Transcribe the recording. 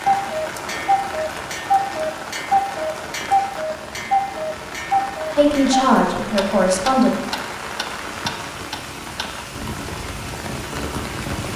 Taking charge of her correspondence.